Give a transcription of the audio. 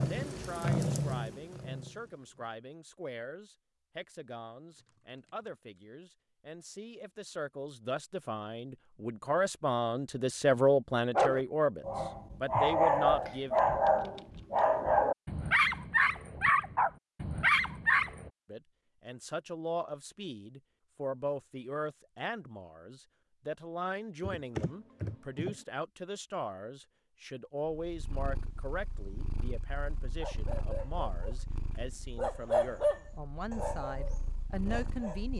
Then try inscribing and circumscribing squares, hexagons, and other figures, and see if the circles thus defined would correspond to the several planetary orbits. But they would not give and such a law of speed for both the Earth and Mars that a line joining them, produced out to the stars, should always mark correctly the apparent position of Mars as seen from the Earth. On one side, a no convenience